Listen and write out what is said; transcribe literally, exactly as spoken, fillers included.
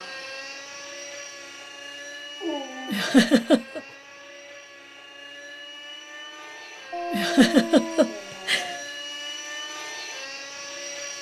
(no speech)